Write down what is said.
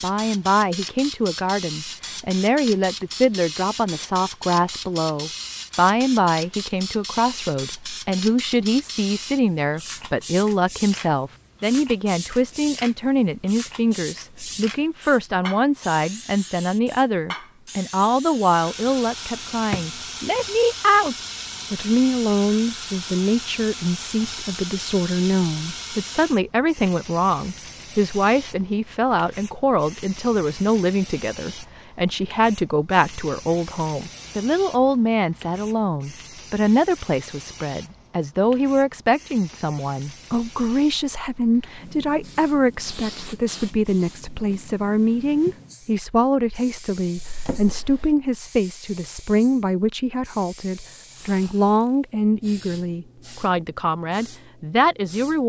By and by he came to a garden, and there he let the fiddler drop on the soft grass below. By and by he came to a crossroad, and who should he see sitting there but Ill Luck himself. Then he began twisting and turning it in his fingers, looking first on one side and then on the other, and all the while Ill Luck kept crying, "Let me out!" Let me alone is the nature and seat of the disorder known. But suddenly everything went wrong. His wife and he fell out and quarreled until there was no living together, and she had to go back to her old home. The little old man sat alone, but another place was spread, as though he were expecting someone. Oh, gracious heaven, did I ever expect that this would be the next place of our meeting? He swallowed it hastily, and stooping his face to the spring by which he had halted, drank long and eagerly. Cried the comrade, "That is your reward.